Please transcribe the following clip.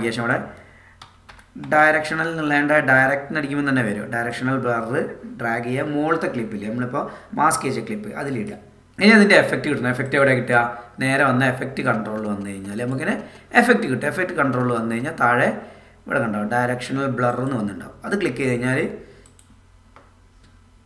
ശേഷം ഇവിടെ ഡയറക്ഷണൽ എന്നുള്ളതിൻ്റെ ഡയറക്റ്റ് അടിക്കുമ്പോൾ തന്നെ വരും. ഡയറക്ഷണൽ ബ്ലർ ഡ്രാഗ് ചെയ്യുക, മുകളിലത്തെ ക്ലിപ്പിൽ നമ്മളിപ്പോൾ മാസ്ക് ചെയ്ത ക്ലിപ്പ് അതിലിടുക. ഇനി അതിൻ്റെ എഫക്റ്റ് കിട്ടുന്നത്, എഫക്റ്റ് എവിടെ കിട്ടുക? നേരെ വന്ന എഫക്റ്റ് കൺട്രോൾ വന്നു കഴിഞ്ഞാൽ നമുക്കിങ്ങനെ എഫക്റ്റ് കിട്ടും. എഫക്റ്റ് കൺട്രോൾ വന്നു കഴിഞ്ഞാൽ താഴെ ഇവിടെ കണ്ടാവും ഡയറക്ഷണൽ ബ്ലർ എന്ന് വന്നിട്ടുണ്ടാവും. അത് ക്ലിക്ക് ചെയ്ത് കഴിഞ്ഞാൽ